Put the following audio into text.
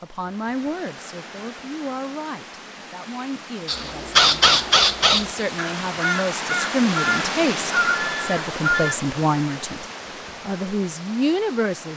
Upon my word, Sir Philip, you are right. That wine is the best wine. You certainly have a most discriminating taste, said the complacent wine merchant. Of whose universal